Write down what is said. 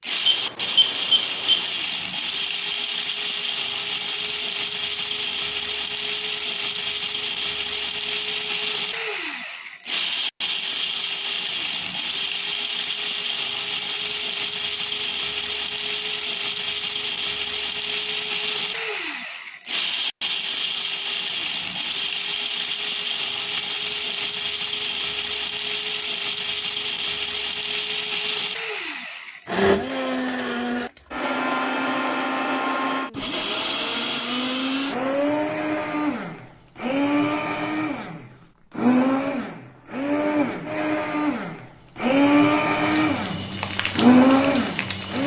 (no speech)